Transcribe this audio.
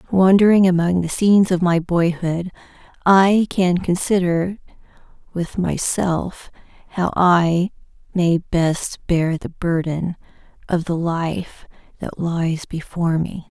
Wandering among the scenes of my boyhood, I can consider with myself how I may best bear the burden of the life that lies before me.